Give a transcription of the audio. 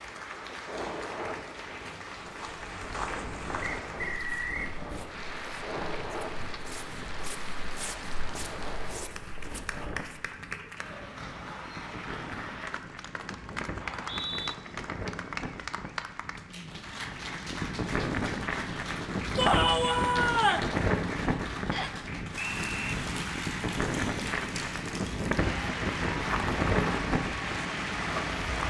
(no speech)